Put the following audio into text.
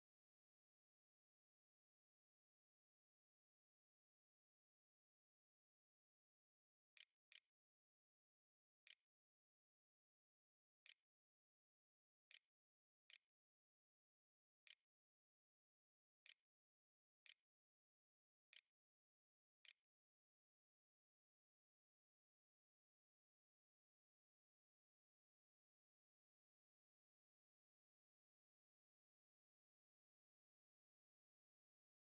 (no speech)